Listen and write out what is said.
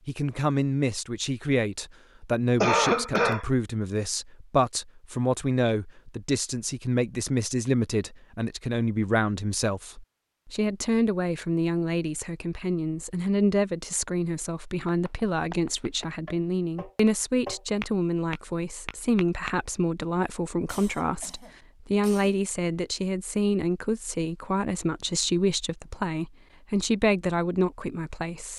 He can come in mist which he create. That noble ship's captain proved him of this, but, from what we know, the distance he can make this mist is limited, and it can only be round himself." She had turned away from the young ladies, her companions, and had endeavoured to screen herself behind the pillar against which I had been leaning. In a sweet, gentlewoman-like voice, seeming perhaps more delightful from contrast, the young lady said that she had seen and could see quite as much as she wished of the play, and she begged that I would not quit my place.